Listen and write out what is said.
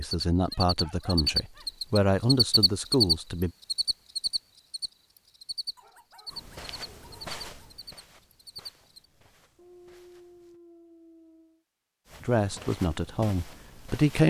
places in that part of the country, where I understood the schools to be. Dressed was not at home, but he came